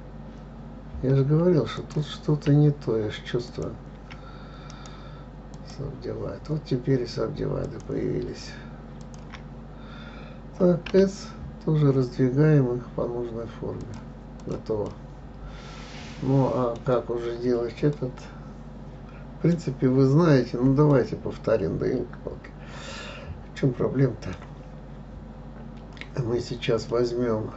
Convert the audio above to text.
Я же говорил, что тут что-то не то, я же чувствую. Сабдивайд. Вот теперь и сабдивайды появились. Так, S тоже раздвигаем их по нужной форме. Готово. Ну, а как уже делать этот? В принципе, вы знаете. Ну, давайте повторим. Да елки-палки. В чем проблема-то? Мы сейчас возьмем